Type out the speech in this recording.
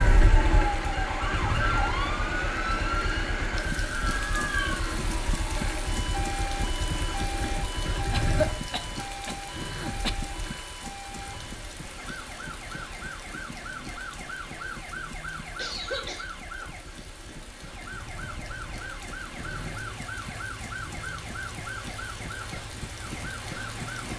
(no speech)